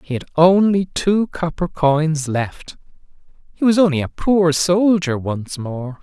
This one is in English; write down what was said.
He had only 2 copper coins left. He was only a poor soldier once more.